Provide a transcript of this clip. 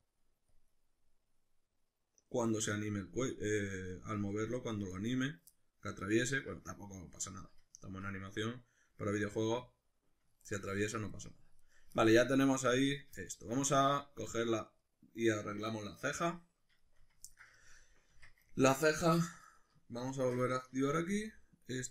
cuando se anime el cuello, al moverlo, cuando lo anime, que atraviese, bueno, tampoco pasa nada. Estamos en animación, para videojuegos, si atraviesa no pasa nada. Vale, ya tenemos ahí esto. Vamos a cogerla y arreglamos la ceja. La ceja, vamos a volver a activar aquí.